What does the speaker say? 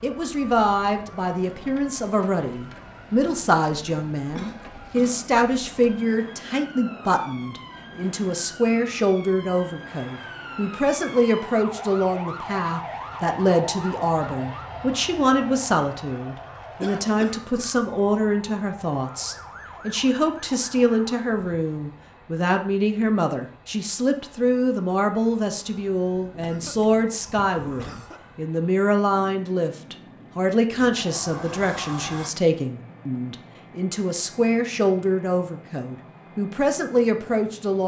It was revived by the appearance of a ruddy, middle-sized young man, his stoutish figure tightly buttoned into a square-shouldered overcoat, who presently approached along the path that led to the arbour. What she wanted was solitude and the time to put some order into her thoughts, and she hoped to steal into her room without meeting her mother. She slipped through the marble vestibule and soared skyward in the mirror-lined lift, hardly conscious of the direction she was taking, into a square-shouldered overcoat, who presently approached along